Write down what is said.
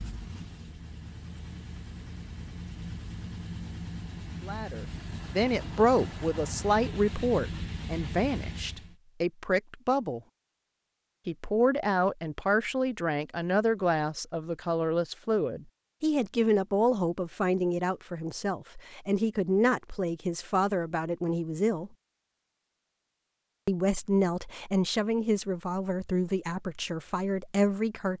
ladder. Then it broke with a slight report and vanished, a pricked bubble. He poured out and partially drank another glass of the colorless fluid. He had given up all hope of finding it out for himself, and he could not plague his father about it when he was ill. West knelt and, shoving his revolver through the aperture, fired every cartridge